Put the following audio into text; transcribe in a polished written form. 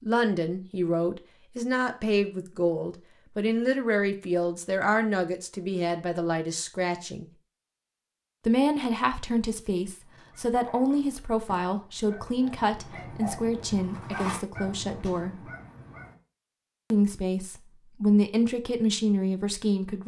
"London," he wrote, "is not paved with gold, but in literary fields there are nuggets to be had by the lightest scratching." The man had half turned his face, so that only his profile showed clean-cut and square chin against the close-shut door. Space, when the intricate machinery of Erskine could